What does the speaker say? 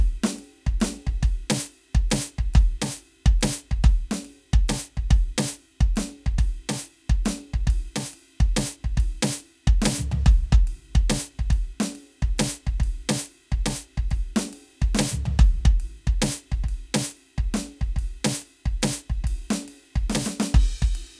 (no speech)